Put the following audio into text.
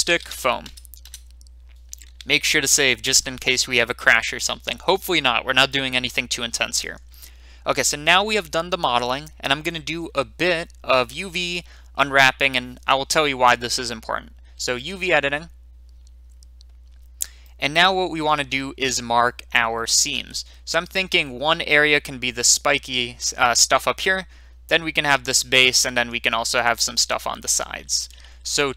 stick foam. Make sure to save just in case we have a crash or something. Hopefully not. We're not doing anything too intense here. Okay, so now we have done the modeling, and I'm going to do a bit of UV unwrapping, and I will tell you why this is important. So UV editing. And now what we want to do is mark our seams. So I'm thinking one area can be the spiky stuff up here, then we can have this base, and then we can also have some stuff on the sides. So